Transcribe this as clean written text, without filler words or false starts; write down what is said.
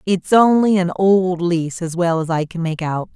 It's only an old lease as well as I can make out.